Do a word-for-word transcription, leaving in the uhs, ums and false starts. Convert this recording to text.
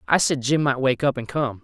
I said Jim might wake up and come.